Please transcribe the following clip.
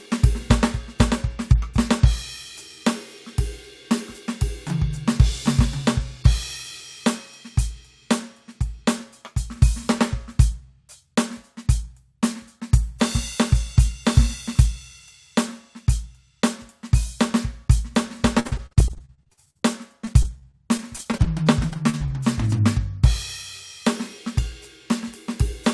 (no speech)